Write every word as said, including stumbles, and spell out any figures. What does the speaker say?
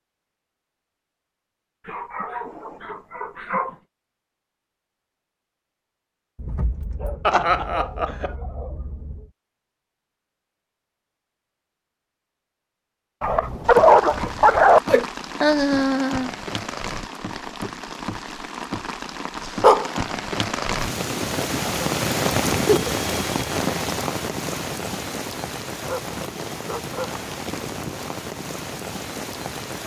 (no speech)